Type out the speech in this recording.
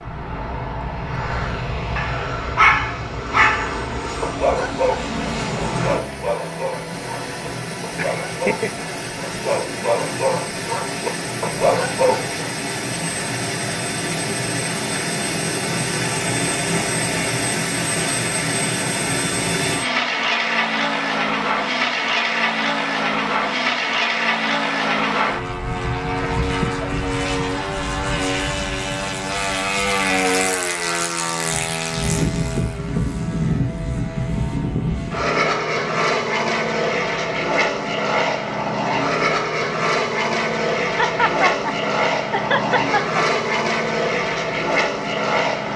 (no speech)